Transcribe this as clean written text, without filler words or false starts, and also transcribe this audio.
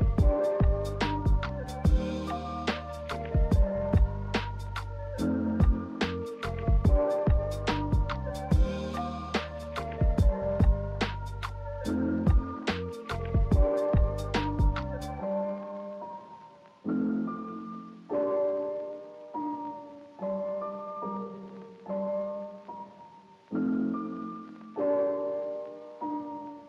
(no speech)